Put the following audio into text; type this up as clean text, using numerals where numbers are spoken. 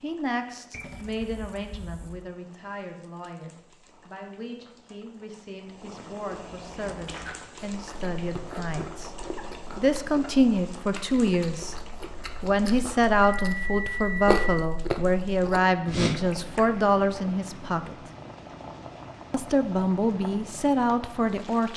He next made an arrangement with a retired lawyer, by which he received his board for service and study at night. This continued for 2 years, when he set out on foot for Buffalo, where he arrived with just $4 in his pocket. Mr. Bumblebee set out for the orchard